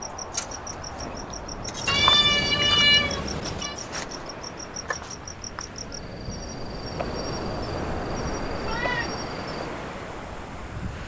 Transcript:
(no speech)